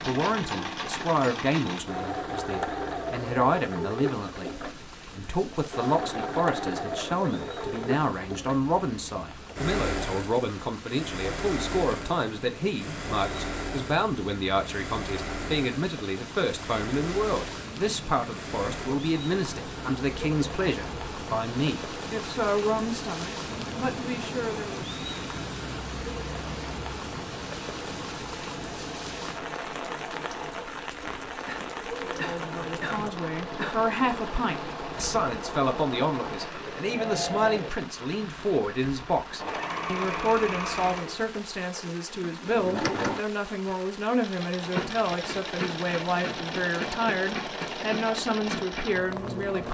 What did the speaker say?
For Warrenton, the Squire of Gamelswood, was there, and had eyed him malevolently, and talk with the Locksley foresters had shown them to be now ranged on Robin's side. Camillo told Robin confidentially a full score of times that he, Marcus, was bound to win the archery contest, being admittedly the first bowman in the world. This part of the forest will be administered under the King's pleasure by me. If so, Ron's done it. But to be sure there was... Causeway for half a pint. Silence fell upon the onlookers, and even the smiling prince leaned forward in his box. He reported insolvent circumstances as to his bill, though nothing more was known of him at his hotel except that his way of life was very retired, had no summons to appear, and was merely